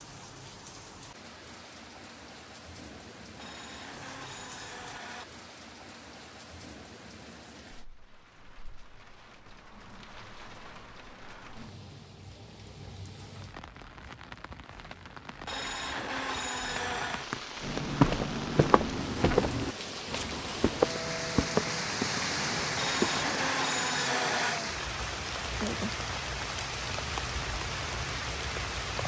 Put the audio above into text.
Mm.